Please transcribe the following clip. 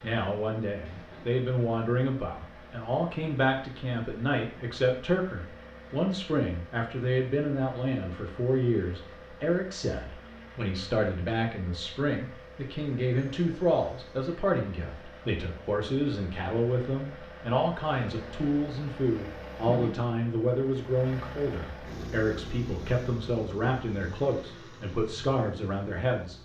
Now, one day, they had been wandering about, and all came back to camp at night except Turker. One spring, after they had been in that land for 4 years, Eric said, when he started back in the spring, the king gave him 2 thralls as a parting gift. They took horses and cattle with them, and all kinds of tools and food. All the time, the weather was growing colder. Eric's people kept themselves wrapped in their cloaks and put scarves around their heads.